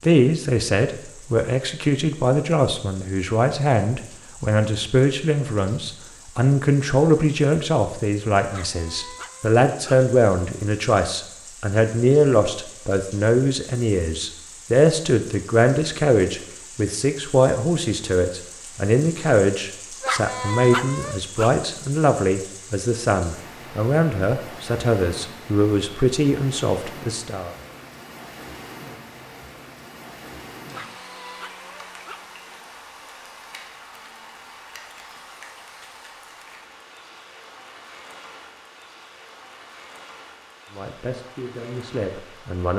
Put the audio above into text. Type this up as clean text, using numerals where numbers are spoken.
These, they said, were executed by the draftsman whose right hand, when under spiritual influence, uncontrollably jerked off these likenesses. The lad turned round in a trice, and had near lost both nose and ears. There stood the grandest carriage, with 6 white horses to it, and in the carriage sat the maiden as bright and lovely as the sun. Around her sat others, who were as pretty and soft as stars. Might best be done the slip and run